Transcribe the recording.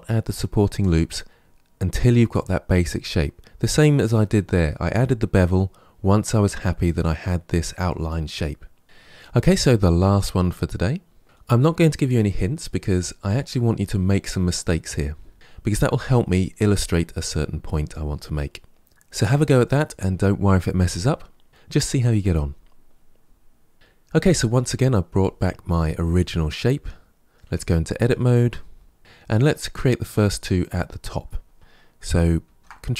add the supporting loops until you've got that basic shape. The same as I did there, I added the bevel once I was happy that I had this outline shape. Okay, so the last one for today. I'm not going to give you any hints because I actually want you to make some mistakes here, because that will help me illustrate a certain point I want to make. So have a go at that and don't worry if it messes up, just see how you get on. Okay, so once again I've brought back my original shape. Let's go into edit mode and let's create the first two at the top. So